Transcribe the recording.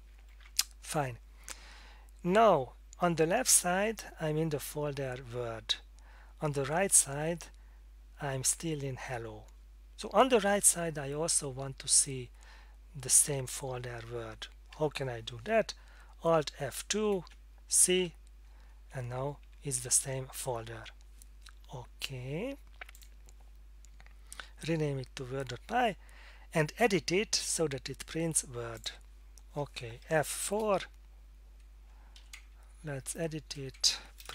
Fine. Now on the left side I'm in the folder Word. On the right side I'm still in Hello. So on the right side I also want to see the same folder Word. How can I do that? Alt F2, C, and now it's the same folder. Okay. Rename it to Word.py and edit it so that it prints Word. Okay, F4. Let's edit it.